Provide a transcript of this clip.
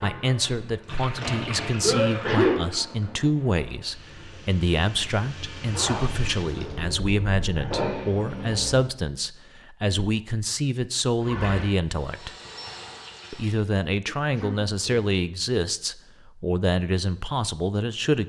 I answer that quantity is conceived by us in two ways, in the abstract and superficially as we imagine it, or as substance, as we conceive it solely by the intellect. Either that a triangle necessarily exists, or that it is impossible that it should exist.